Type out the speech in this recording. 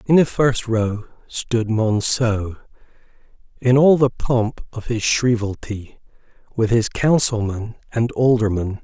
In the first row stood Monceux, in all the pomp of his shrievalty, with his councilmen and aldermen